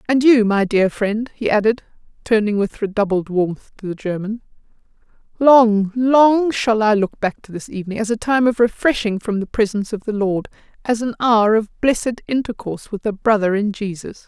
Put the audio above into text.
"And you, my dear friend," he added, turning with redoubled warmth to the German. "Long, long shall I look back to this evening as a time of refreshing from the presence of the Lord, as an hour of blessed intercourse with a brother in Jesus."